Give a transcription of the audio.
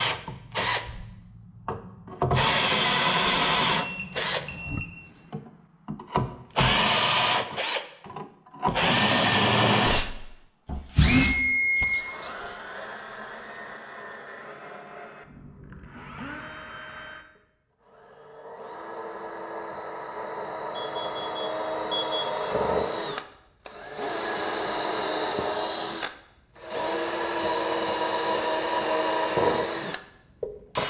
(no speech)